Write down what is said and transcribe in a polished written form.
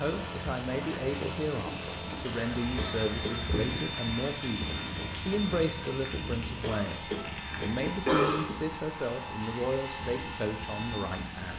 hope that I may be able hereafter to render you services greater and more pleasing." He embraced the little Prince of Wales, and made the Queen sit herself in the royal state coach on the right hand.